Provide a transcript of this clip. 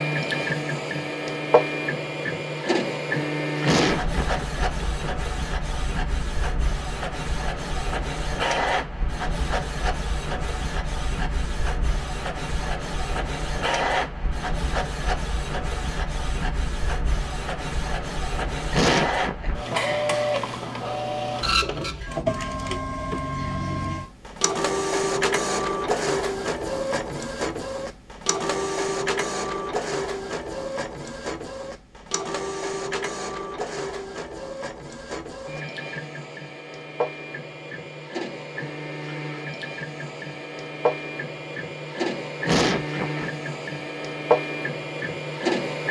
(no speech)